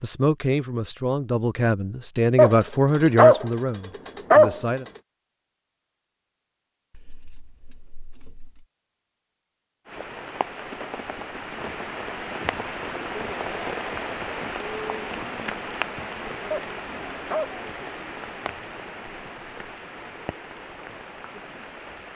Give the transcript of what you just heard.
The smoke came from a strong double cabin standing about 400 yards from the road, on the side of...